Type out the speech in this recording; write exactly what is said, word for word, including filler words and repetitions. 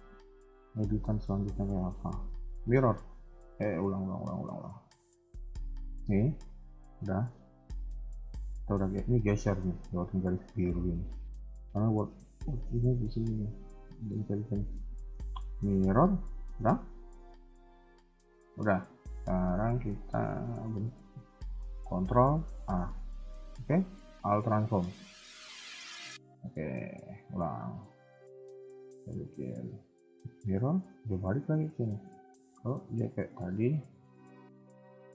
editan selanjutnya kayak apa? Mirror. Eh ulang ulang ulang ulang ulang. Nih, udah. Kita udah ini geser nih, lewat garis biru ini. Karena buat oh, ini di sini. Jadi mirror, udah. Udah. Sekarang kita kontrol A. Oke, okay. Alt transform. Oke, okay. Ulang. Kita bikin mirror, dia balik lagi sini. Oh, dia kayak tadi.